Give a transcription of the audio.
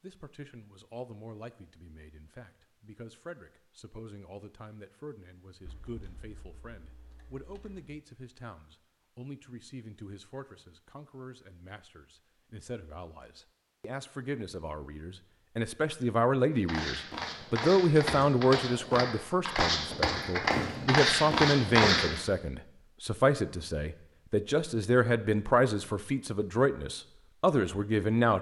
This partition was all the more likely to be made, in fact, because Frederick, supposing all the time that Ferdinand was his good and faithful friend, would open the gates of his towns, only to receive into his fortresses conquerors and masters, instead of allies. We ask forgiveness of our readers, and especially of our lady readers, but though we have found words to describe the first part of the spectacle, we have sought them in vain for the second. Suffice it to say, that just as there had been prizes for feats of adroitness, others were given now